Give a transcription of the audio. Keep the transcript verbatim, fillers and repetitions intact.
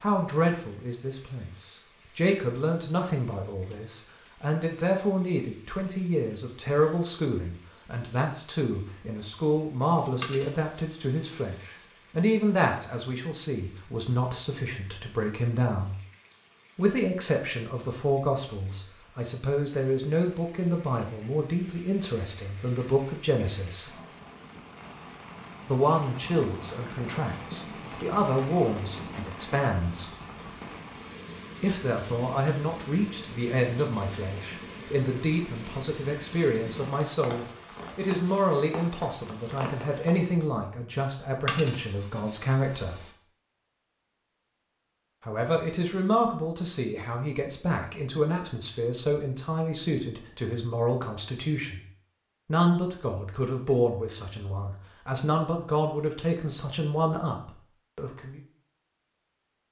How dreadful is this place! Jacob learnt nothing by all this, and it therefore needed twenty years of terrible schooling, and that too in a school marvellously adapted to his flesh. And even that, as we shall see, was not sufficient to break him down. With the exception of the four Gospels, I suppose there is no book in the Bible more deeply interesting than the book of Genesis. The one chills and contracts, the other warms and expands. If therefore I have not reached the end of my flesh, in the deep and positive experience of my soul, it is morally impossible that I can have anything like a just apprehension of God's character. However, it is remarkable to see how he gets back into an atmosphere so entirely suited to his moral constitution. None but God could have borne with such an one, as none but God would have taken such an one up. Of